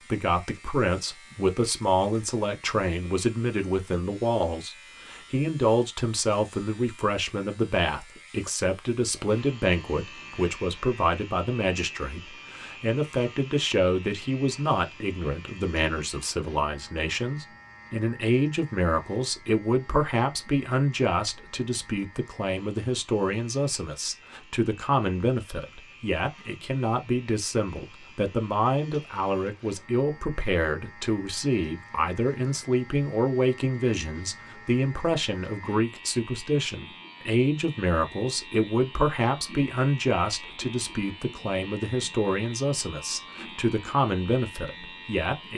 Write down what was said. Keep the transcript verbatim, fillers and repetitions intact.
The Gothic prince, with a small and select train, was admitted within the walls. He indulged himself in the refreshment of the bath, accepted a splendid banquet, which was provided by the magistrate, and affected to show that he was not ignorant of the manners of civilized nations. In an age of miracles, it would perhaps be unjust to dispute the claim of the historian Zosimus to the common benefit. Yet it cannot be dissembled that the mind of Alaric was ill prepared to receive, either in sleeping or waking visions, the impression of Greek superstition. Age of miracles, it would perhaps be unjust to dispute the claim of the historian Zosimus to the common benefit. Yet